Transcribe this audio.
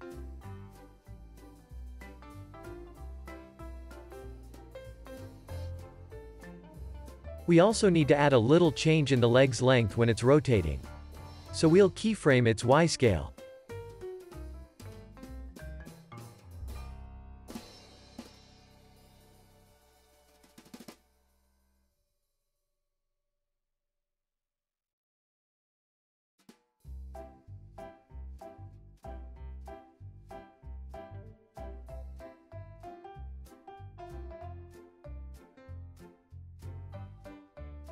We also need to add a little change in the leg's length when it's rotating. So we'll keyframe its Y-scale.